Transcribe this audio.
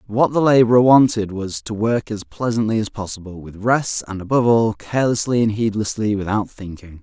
What the labourer wanted was to work as pleasantly as possible, with rest and above all, carelessly and heedlessly without thinking.